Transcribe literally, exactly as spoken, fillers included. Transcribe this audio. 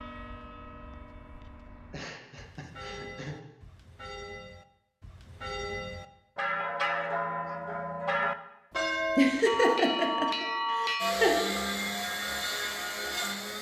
(no speech)